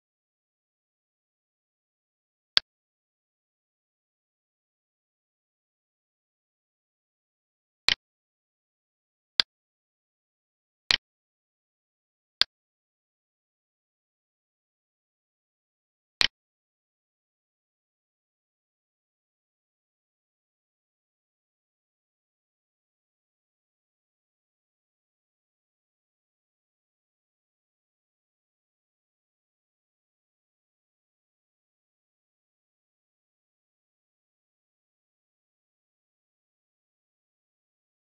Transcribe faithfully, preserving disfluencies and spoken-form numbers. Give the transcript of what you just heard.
(no speech)